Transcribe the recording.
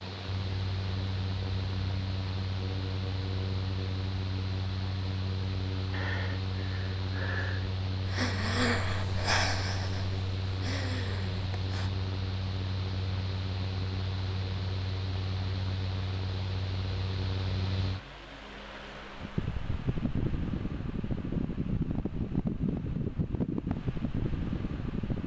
(no speech)